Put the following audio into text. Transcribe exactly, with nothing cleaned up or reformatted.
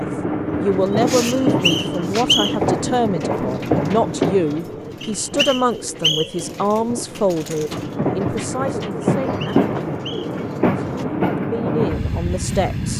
You will never move me from what I have determined upon, not you. He stood amongst them with his arms folded, in precisely the same attitude he had been in on the steps.